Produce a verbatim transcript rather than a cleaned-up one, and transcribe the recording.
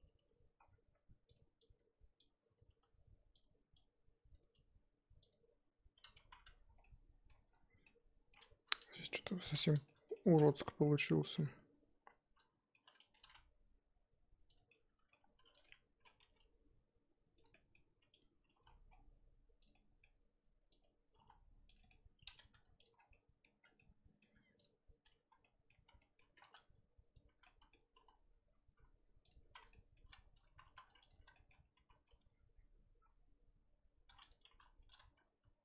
Здесь что-то совсем уродско получился.